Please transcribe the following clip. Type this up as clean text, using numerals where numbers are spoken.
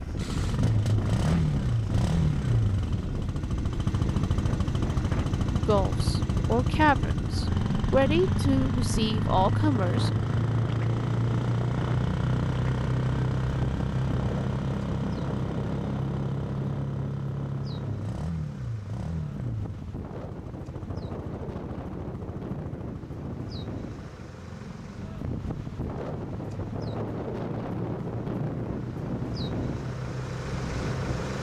Gulfs or caverns, ready to receive all comers.